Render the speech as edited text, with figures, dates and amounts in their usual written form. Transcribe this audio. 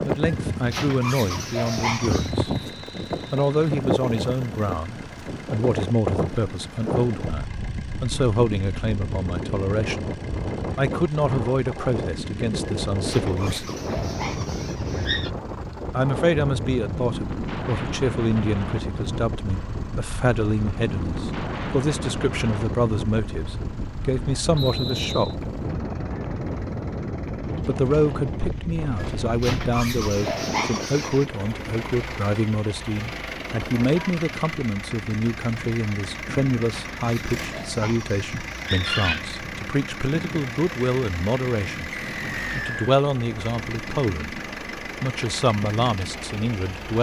At length I grew annoyed beyond endurance, and although he was on his own ground, and what is more to the purpose, an old man, and so holding a claim upon my toleration, I could not avoid a protest against this uncivil usage. I'm afraid I must be at bottom what a cheerful Indian critic has dubbed me, a faddling hedonist, for this description of the brothers' motives gave me somewhat of a shock. But the rogue had picked me out as I went down the road from Oakwood on to Oakwood, driving Modestine, and he made me the compliments of the new country in this tremulous, high-pitched salutation in France, to preach political goodwill and moderation, and to dwell on the example of Poland, much as some alarmists in England dwell